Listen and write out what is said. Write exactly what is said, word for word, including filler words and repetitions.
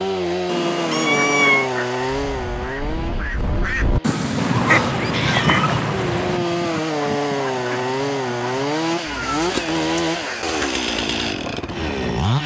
(no speech)